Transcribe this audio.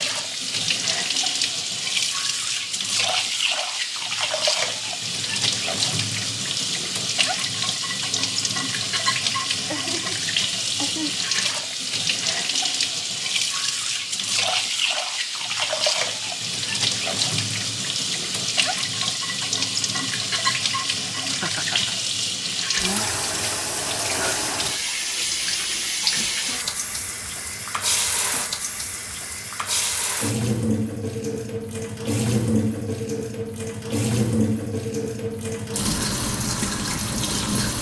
(no speech)